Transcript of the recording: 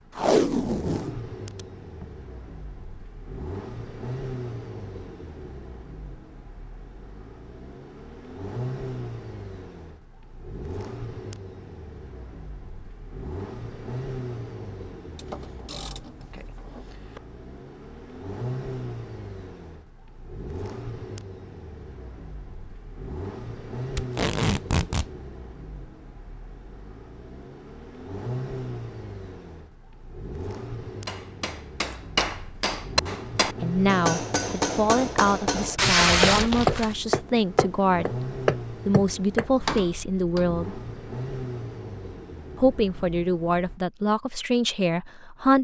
And now had fallen out of the sky one more precious thing to guard, the most beautiful face in the world. Hoping for the reward of that lock of strange hair, Hunt